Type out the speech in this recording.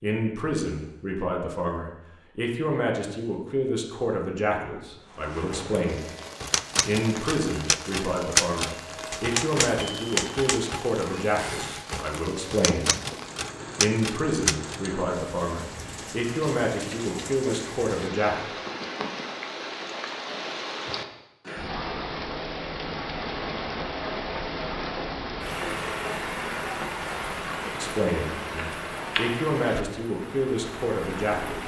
"In prison," replied the farmer. "If your majesty will clear this court of the jackals, I will explain." "In prison," replied the farmer. "If your majesty will clear this court of the jackals, I will explain." "In prison," replied the farmer. "If your majesty will clear this court of the jackals." Explain. "If your majesty will clear this court of the jackals,